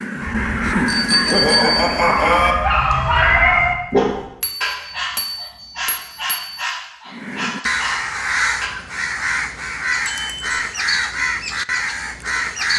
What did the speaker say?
(no speech)